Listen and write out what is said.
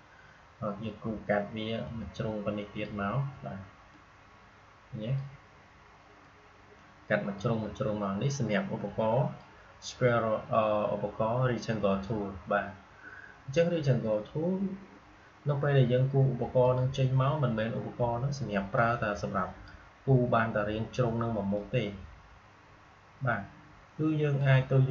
việc cụ cắt vía một trùng bên tiết máu là nhé cắt một trùng máu ní xem hẹp có square có rectangle tool và chắc rectangle tool nó phải là dân cụ có nó trên máu mình bên có nó xem hẹp ra ta sầm rập cụ bàn ta riêng trùng nó một tí bạn cứ dân ai tôi